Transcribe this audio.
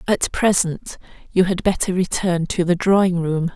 At present, you had better return to the drawing-room.